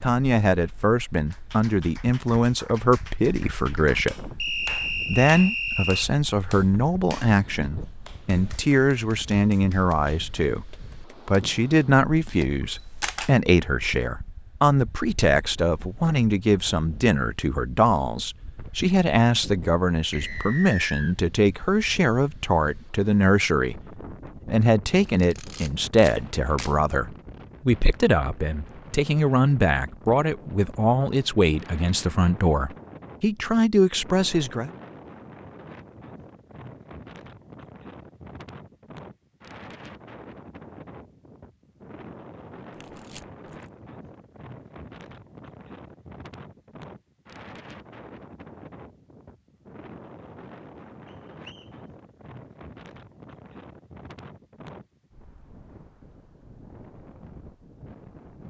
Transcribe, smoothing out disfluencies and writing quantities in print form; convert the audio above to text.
Tanya had at first been under the influence of her pity for Grisha, then of a sense of her noble action, and tears were standing in her eyes too. But she did not refuse, and ate her share. On the pretext of wanting to give some dinner to her dolls, she had asked the governess's permission to take her share of tart to the nursery, and had taken it instead to her brother. We picked it up, and taking a run back, brought it with all its weight against the front door. He tried to express his gratitude.